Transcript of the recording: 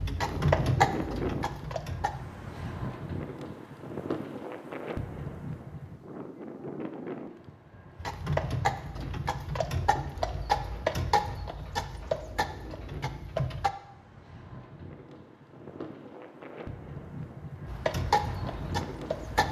(no speech)